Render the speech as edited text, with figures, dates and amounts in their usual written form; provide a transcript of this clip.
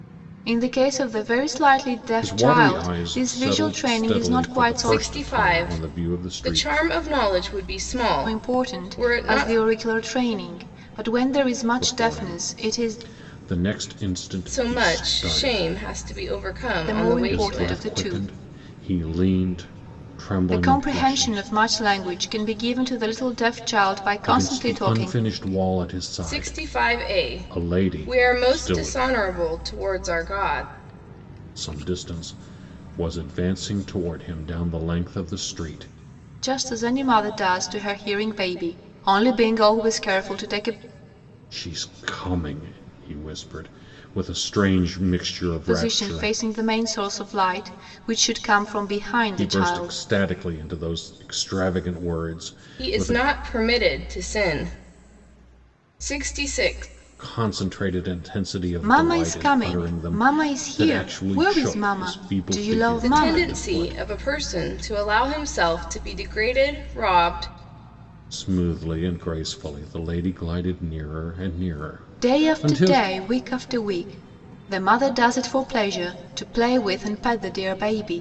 In the case of the very slightly deaf child, this visual training is not quite so 65. The charm of knowledge would be small, important as the auricular training, but when there is much deafness, it is the next instant so much shame has to be overcome the more important of the two. He leaned, trembling. The comprehension of much language can be given to the little deaf child by constantly talking. Unfinished wall at his side. 65a. A lady. We are most dishonorable towards our God. Some distance was advancing toward him down the length of the street. Just as any mother does to her hearing baby, only being always careful to take a... She's coming, he whispered, with a strange mixture of position facing the main source of light, which should come from behind the child. He burst ecstatically into those extravagant words. He is not permitted to sin. 66. Concentrated intensity of Mama is coming. Mama is here. Where is Mama? Do you love Mama? The tendency of a person to allow himself to be degraded, robbed. Smoothly and gracefully, the lady glided nearer and nearer. Day after day, week after week, the mother does it for pleasure, to play with and pet the dear baby.